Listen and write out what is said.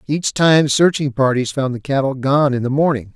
Each time, searching parties found the cattle gone in the morning.